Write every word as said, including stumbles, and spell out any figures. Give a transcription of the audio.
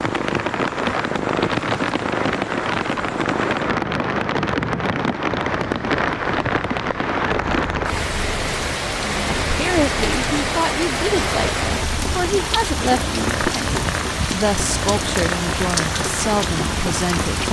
Apparently, he thought you didn't like him, for he hasn't left you. Thus sculptured and adorned, seldom presented to